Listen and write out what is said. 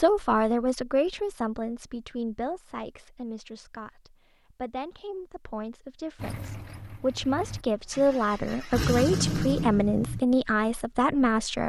So far, there was a great resemblance between Bill Sikes and Mr. Scott, but then came the points of difference, which must give to the latter a great preeminence in the eyes of that master